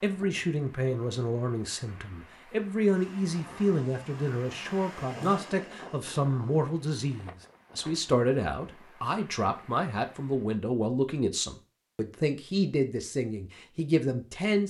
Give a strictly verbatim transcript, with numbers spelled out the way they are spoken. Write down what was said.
Every shooting pain was an alarming symptom, every uneasy feeling after dinner a sure prognostic of some mortal disease. As we started out, I dropped my hat from the window while looking at some. I would think he did the singing. He give them ten